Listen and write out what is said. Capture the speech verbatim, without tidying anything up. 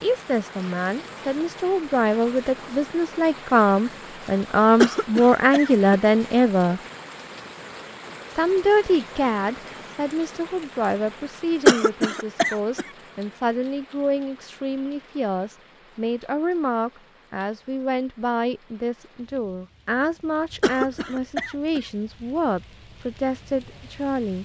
"Is this the man?" said Mister Hoopdriver with a businesslike calm and arms more angular than ever. "Some dirty cad," said Mister Hoopdriver, proceeding with his discourse, and suddenly growing extremely fierce, made a remark as we went by this door. "As much as my situation's worth," protested Charlie.